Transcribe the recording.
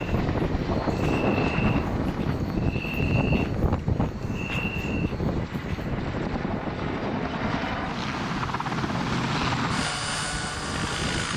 (no speech)